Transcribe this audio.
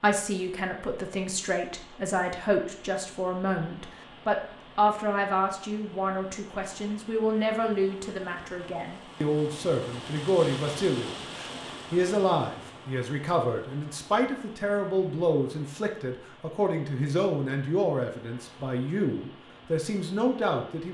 I see you cannot put the thing straight, as I had hoped just for a moment, but after I have asked you 1 or 2 questions, we will never allude to the matter again. The old servant, Grigory Vasilievich. He is alive, he has recovered, and in spite of the terrible blows inflicted, according to his own and your evidence, by you, there seems no doubt that he